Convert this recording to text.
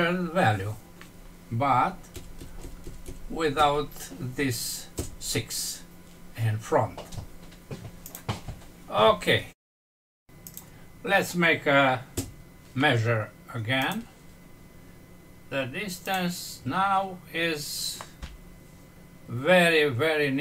value, but without this 6 in front. Okay, let's make a measure again. The distance now is very